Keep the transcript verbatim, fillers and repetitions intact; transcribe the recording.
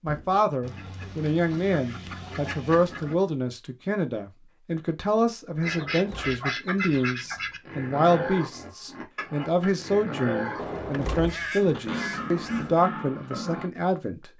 My father, when a young man, had traversed the wilderness to Canada, and could tell us of his adventures with Indians and wild beasts, and of his sojourn in the French villages. He embraced the doctrine of the second advent,